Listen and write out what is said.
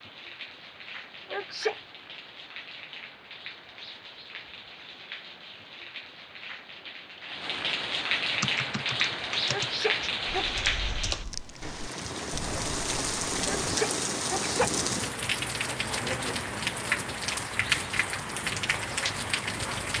Oops.